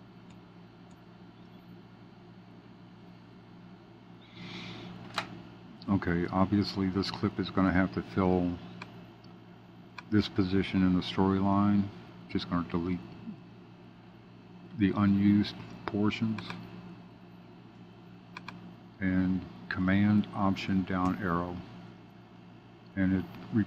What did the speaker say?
Okay, obviously this clip is going to have to fill this position in the storyline. Just going to delete the unused portions and Command Option down arrow, and it